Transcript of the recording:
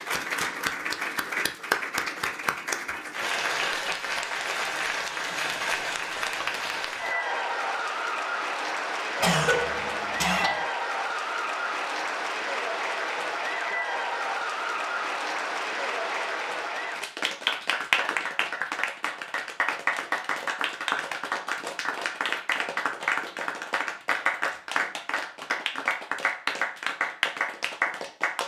(no speech)